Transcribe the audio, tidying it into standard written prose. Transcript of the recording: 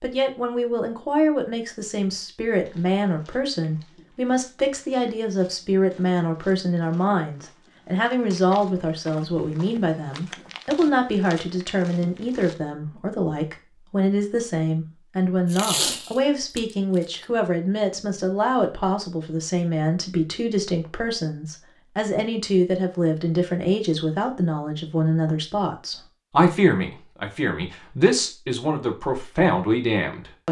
But yet, when we will inquire what makes the same spirit, man, or person, we must fix the ideas of spirit, man, or person in our minds, and having resolved with ourselves what we mean by them, it will not be hard to determine in either of them, or the like, when it is the same, and when not. A way of speaking which, whoever admits, must allow it possible for the same man to be two distinct persons, as any two that have lived in different ages without the knowledge of one another's thoughts. I fear me, this is one of the profoundly damned.